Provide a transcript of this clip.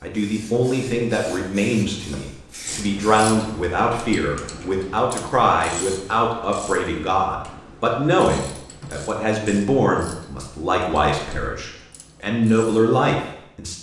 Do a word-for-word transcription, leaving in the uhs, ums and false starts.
I do the only thing that remains to me, to be drowned without fear, without a cry, without upbraiding God, but knowing that what has been born must likewise perish, and nobler life